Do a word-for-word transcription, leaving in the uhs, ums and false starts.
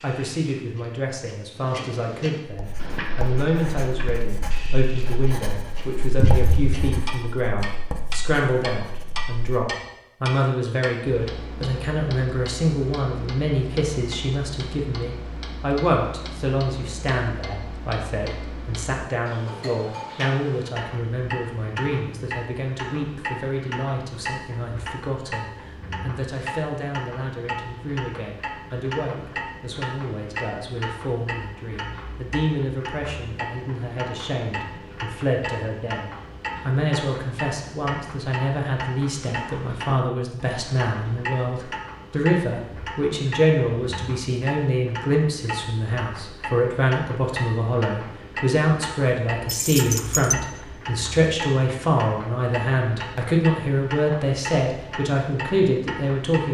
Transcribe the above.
I proceeded with my dressing as fast as I could then, and the moment I was ready, opened the window, which was only a few feet from the ground, scrambled out, and dropped. My mother was very good, but I cannot remember a single one of the many kisses she must have given me. I won't, so long as you stand there, I said, and sat down on the floor. Now all that I can remember of my dream is that I began to weep for very delight of something I had forgotten, and that I fell down the ladder into the room again, and awoke, as one always does with a form in a dream. The demon of oppression had hidden her head ashamed, and fled to her den. I may as well confess at once that I never had the least doubt that my father was the best man in the world. The river, which in general was to be seen only in glimpses from the house, for it ran at the bottom of a hollow, was outspread like a sea in front, and stretched away far on either hand. I could not hear a word they said, but I concluded that they were talking